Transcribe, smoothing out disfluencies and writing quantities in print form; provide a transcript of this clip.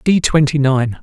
E29